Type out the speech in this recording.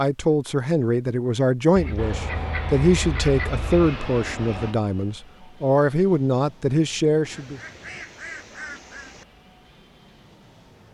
I told Sir Henry that it was our joint wish that he should take a third portion of the diamonds, or if he would not, that his share should be...